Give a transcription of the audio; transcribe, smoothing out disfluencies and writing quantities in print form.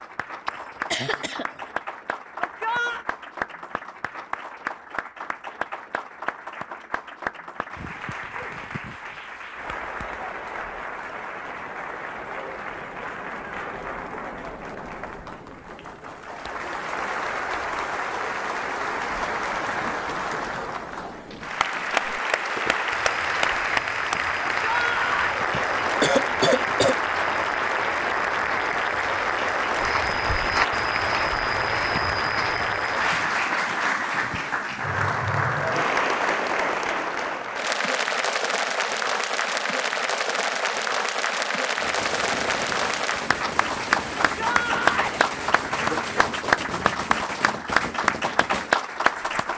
(no speech)